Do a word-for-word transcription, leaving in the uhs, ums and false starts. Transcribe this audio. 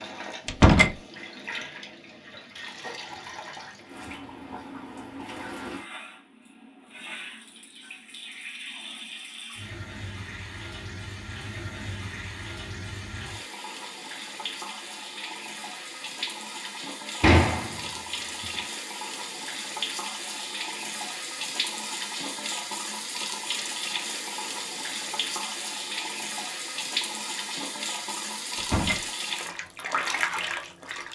(no speech)